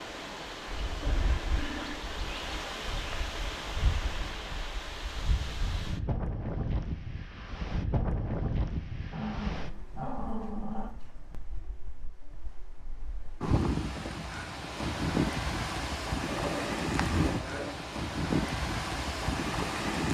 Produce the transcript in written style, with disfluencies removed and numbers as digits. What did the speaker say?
(no speech)